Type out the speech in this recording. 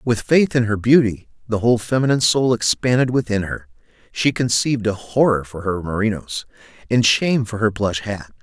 With faith in her beauty, the whole feminine soul expanded within her. She conceived a horror for her merinos and shame for her plush hat.